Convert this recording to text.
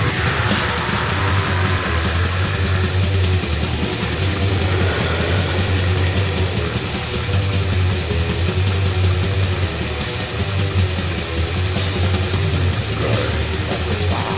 (no speech)